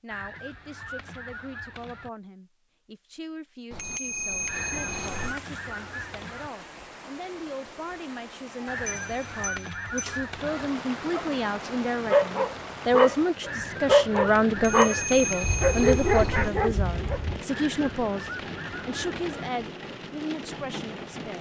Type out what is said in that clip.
Now 8 districts had agreed to call upon him. If she refused to do so, Smith thought might decline to stand at all, and then the old party might choose another of their party, which would throw them completely out in their reckoning. There was much discussion around the governor's table under the portrait of the Tsar. Executioner paused, and shook his head with an expression of despair.